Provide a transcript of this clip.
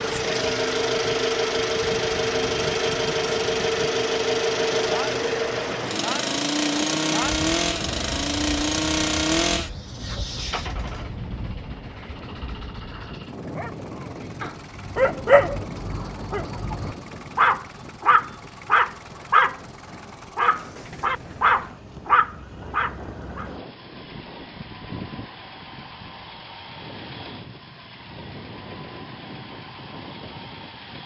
(no speech)